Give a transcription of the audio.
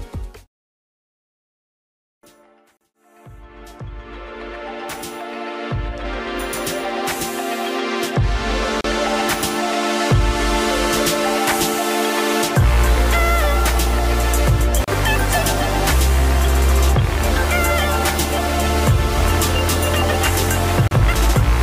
(no speech)